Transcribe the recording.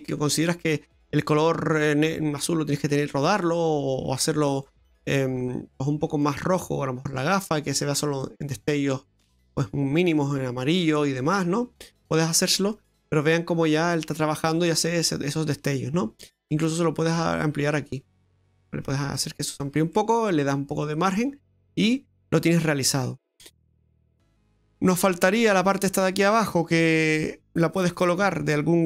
consideras que el color azul lo tienes que rodarlo o hacerlo pues un poco más rojo, a lo mejor la gafa, que se vea solo en destellos pues mínimos en amarillo y demás, ¿no? Puedes hacérselo, pero vean cómo ya él está trabajando y hace esos destellos, ¿no? Incluso se lo puedes ampliar aquí. Le puedes hacer que eso se amplíe un poco, le das un poco de margen y lo tienes realizado. Nos faltaría la parte esta de aquí abajo, que la puedes colocar de algún